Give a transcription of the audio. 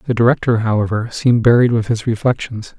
The director, however, seemed buried with his reflections.